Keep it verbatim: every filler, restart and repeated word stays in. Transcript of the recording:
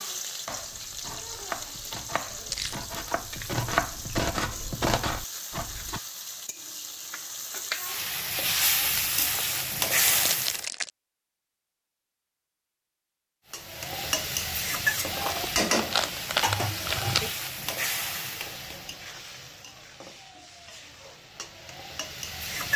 (no speech)